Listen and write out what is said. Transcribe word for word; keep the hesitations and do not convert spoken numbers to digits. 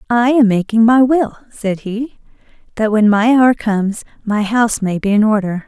"I am making my will," said he, "that when my hour comes, my house may be in order."